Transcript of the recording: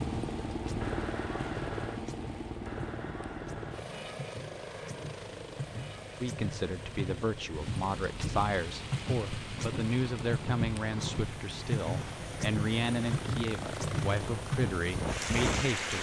We considered to be the virtue of moderate desires, but the news of their coming ran swifter still, and Rhiannon and Kieva, wife of Pryderi, made haste to